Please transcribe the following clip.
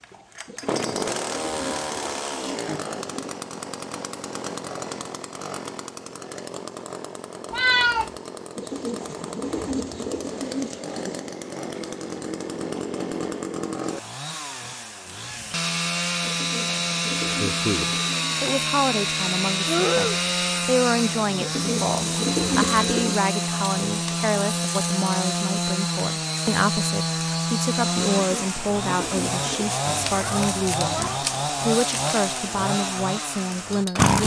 It was holiday time among the Seagulls. They were enjoying it to the full. A happy, ragged colony, careless of what the morrows might bring forth. And opposite, he took up the oars and pulled out over the sheets of sparkling blue water, through which at first the bottom of white sand glimmered.